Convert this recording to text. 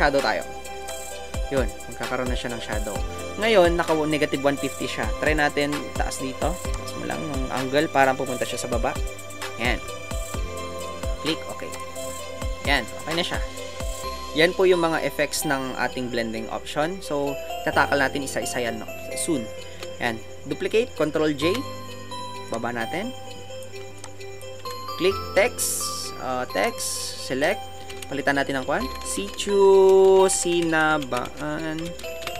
shadow tayo. Yun, magkakaroon na siya ng shadow. Ngayon, naka-negative 150 siya. Try natin taas dito. Taas mo lang yung angle para pupunta siya sa baba. Yan. Click, okay. Yan, okay na siya. Yan po yung mga effects ng ating blending option. So, tatakal natin isa-isa yan, no? Soon. Yan. Duplicate, Ctrl J. Baba natin. Click, text. Text, select. Palitan natin ng kwan. Sichu, sinabaan.